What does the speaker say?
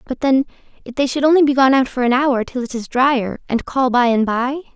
But then, they should only be gone out for an hour till it is drier, and call by and by.